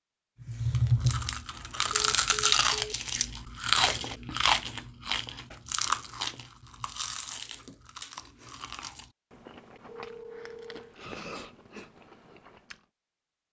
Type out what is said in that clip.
(no speech)